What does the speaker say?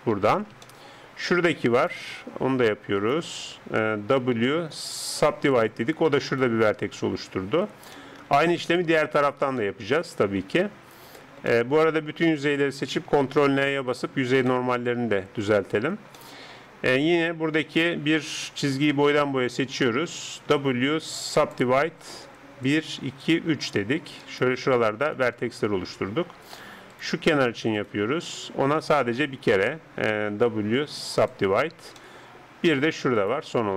buradan. Şuradaki var. Onu da yapıyoruz. W subdivide dedik. O da şurada bir vertex oluşturdu. Aynı işlemi diğer taraftan da yapacağız tabii ki. Bu arada bütün yüzeyleri seçip Ctrl N'ye basıp yüzey normallerini de düzeltelim. Yine buradaki bir çizgiyi boydan boya seçiyoruz. W subdivide 1, 2, 3 dedik. Şöyle şuralarda vertexler oluşturduk. Şu kenar için yapıyoruz. Ona sadece bir kere W subdivide. Bir de şurada var son olarak.